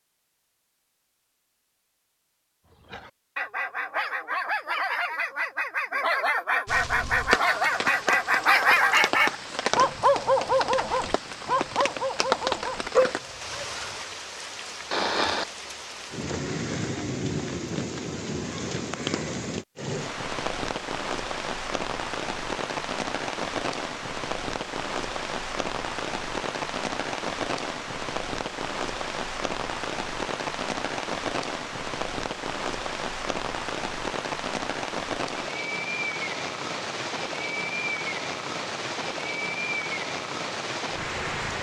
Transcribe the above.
(no speech)